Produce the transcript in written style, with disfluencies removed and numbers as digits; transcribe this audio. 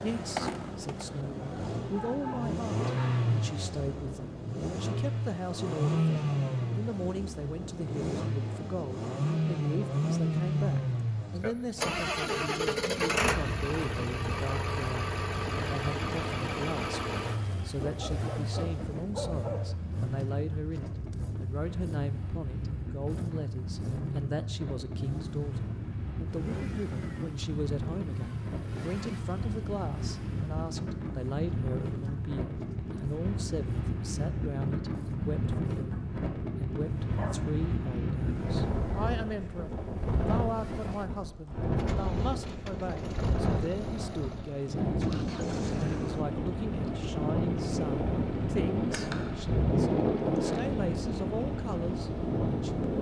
"Yes," said Snow White, "with all my heart," and she stayed with them. She kept the house in order for them. In the mornings they went to the hills and looked for gold. In the evenings they came back, and then their supper felt good and bearable in the dark garden. They had often a glass one, so that she could be seen from all sides, and they laid her in it, and wrote her name upon it in golden letters, and that she was a king's daughter. But the wicked woman, when she was at home again, went in front of the glass and asked. They laid her upon a bier, and all 7 of them sat round it and wept for her, and wept 3 whole days. "I am emperor, thou art but my husband, thou must obey." So there he stood gazing at his wife, and it was like looking at a shining sun. "Things," she answered, "and stay laces of all colours," and she